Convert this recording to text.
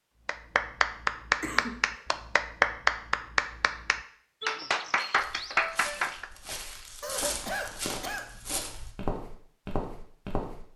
(no speech)